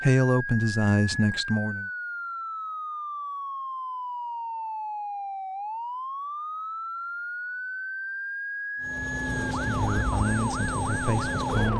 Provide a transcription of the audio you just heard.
Hale opened his eyes next morning. Her eyes until her face was gone.